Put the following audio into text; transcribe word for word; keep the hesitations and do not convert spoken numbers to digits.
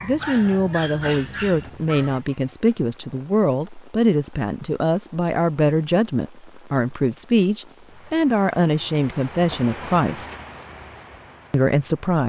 This renewal by the Holy Spirit may not be conspicuous to the world, but it is patent to us by our better judgment, our improved speech, and our unashamed confession of Christ. Anger and surprise.